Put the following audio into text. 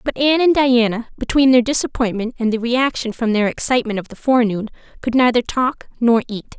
But Anne and Diana, between their disappointment and the reaction from their excitement of the forenoon, could neither talk nor eat.